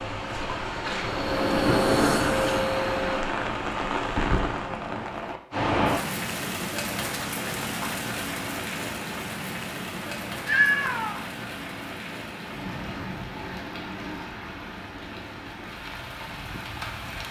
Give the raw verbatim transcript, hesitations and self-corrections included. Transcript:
(no speech)